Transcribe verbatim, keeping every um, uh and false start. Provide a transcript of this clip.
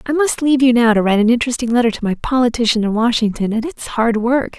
I must leave you now to write an interesting letter to my politician in Washington, and it's hard work.